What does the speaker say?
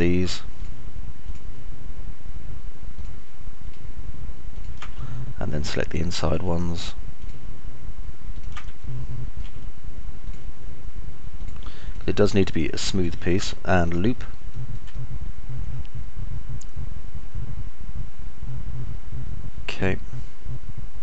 these. And then select the inside ones. It does need to be a smooth piece, and loop. Okay.